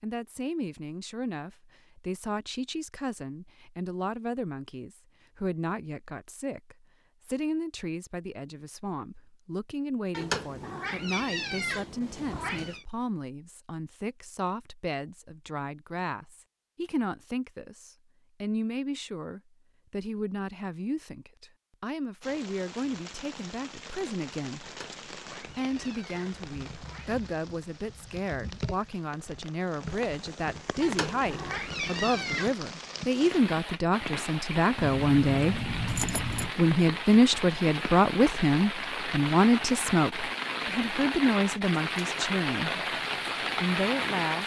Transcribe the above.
And that same evening, sure enough, they saw Chi-Chi's cousin and a lot of other monkeys, who had not yet got sick, sitting in the trees by the edge of a swamp, looking and waiting for them. At night, they slept in tents made of palm leaves on thick, soft beds of dried grass. He cannot think this, and you may be sure that he would not have you think it. I am afraid we are going to be taken back to prison again. And he began to weep. Gub-Gub was a bit scared, walking on such a narrow bridge at that dizzy height above the river. They even got the doctor some tobacco one day, when he had finished what he had brought with him and wanted to smoke. He had heard the noise of the monkeys cheering, and though at last